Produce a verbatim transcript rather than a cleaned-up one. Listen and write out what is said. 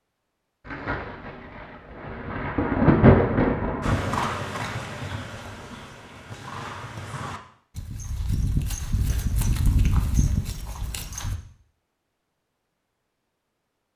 (no speech)